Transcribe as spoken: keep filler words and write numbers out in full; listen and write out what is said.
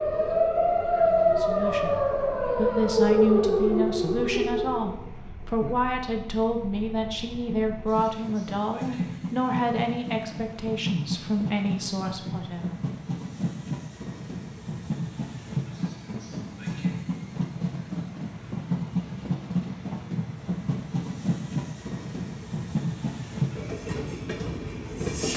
Solution. With this I knew to be no solution at all, for Wyatt had told me that she neither brought him a dollar, nor had any expectations from any source whatever.